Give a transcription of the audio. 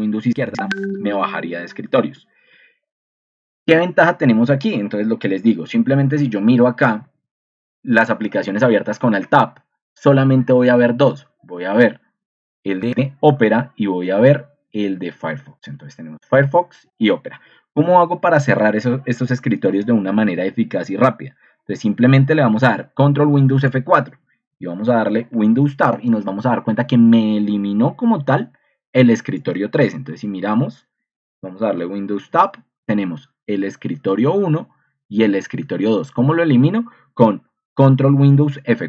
Windows izquierda, me bajaría de escritorios. ¿Qué ventaja tenemos aquí? Entonces lo que les digo, simplemente si yo miro acá las aplicaciones abiertas con Alt-Tab, solamente voy a ver dos. Voy a ver el de Opera y voy a ver el de Firefox. Entonces tenemos Firefox y Opera. ¿Cómo hago para cerrar estos escritorios de una manera eficaz y rápida? Entonces simplemente le vamos a dar Control Windows F4 y vamos a darle Windows Tab y nos vamos a dar cuenta que me eliminó como tal el escritorio 3. Entonces si miramos, vamos a darle Windows Tab, tenemos el escritorio 1 y el escritorio 2. ¿Cómo lo elimino? Con Control Windows F4.